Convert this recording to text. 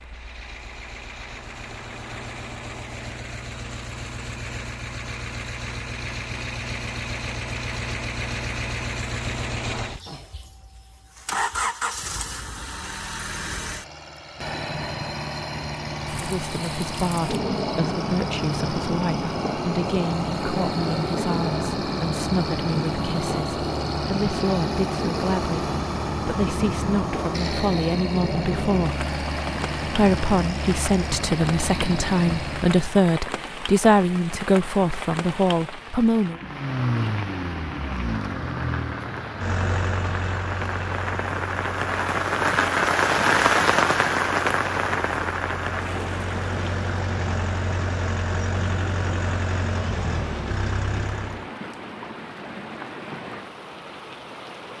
Wisdom of his bar, of the virtues of his wife, and again he caught me in his arms, and smothered me with kisses, and this lord did so gladly, but they ceased not from their folly any more than before. Whereupon he sent to them a second time, and a third, desiring them to go forth from the hall. Pomona,